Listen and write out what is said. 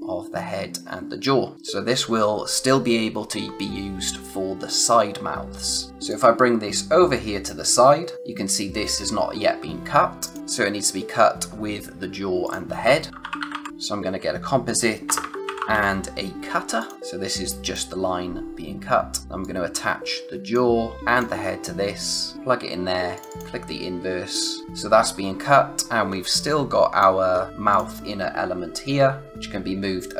of the head and the jaw. So this will still be able to be used for the side mouths. So if I bring this over here to the side, you can see this has not yet been cut. So it needs to be cut with the jaw and the head. So I'm going to get a composite and a cutter. So this is just the line being cut. I'm going to attach the jaw and the head to this, plug it in there, click the inverse. So that's being cut, and we've still got our mouth inner element here, which can be moved